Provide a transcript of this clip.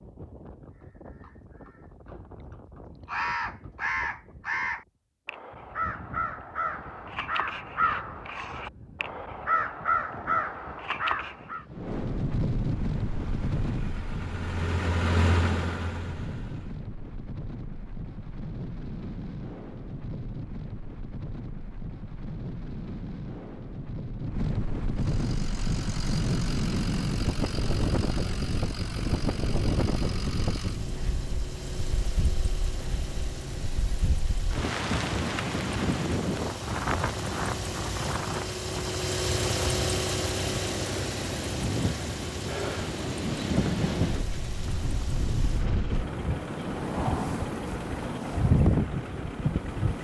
(no speech)